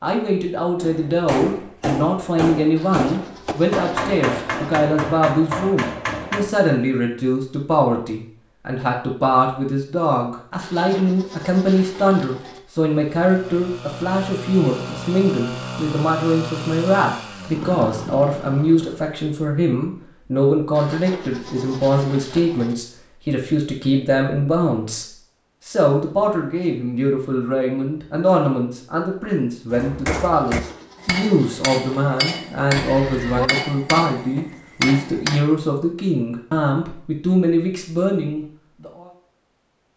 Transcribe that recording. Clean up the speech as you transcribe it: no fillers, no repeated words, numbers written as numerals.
I waited outside the door and, not finding anyone, went upstairs to Kailas Babu's room. He suddenly reduced to poverty and had to part with his dog, as lightning accompanies thunder. So in my character, a flash of humor was mingled with the mutterings of my wrath, because out of amused affection for him, no one contradicted his impossible statements. He refused to keep them in bounds. So the potter gave him beautiful raiment and ornaments, and the prince went to the palace. News of the man and of his wonderful piety reached the ears of the king. Lamp with too many wicks burning,